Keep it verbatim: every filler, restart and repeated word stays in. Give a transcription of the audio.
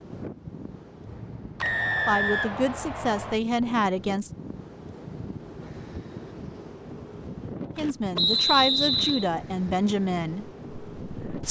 With the good success they had had against kinsmen, the tribes of Judah and Benjamin.